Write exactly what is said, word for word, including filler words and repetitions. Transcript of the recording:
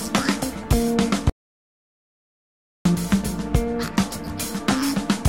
(no speech)